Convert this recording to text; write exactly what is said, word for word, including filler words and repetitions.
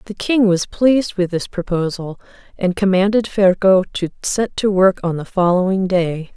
The king was pleased with this proposal and commanded Ferko to set to work on the following day.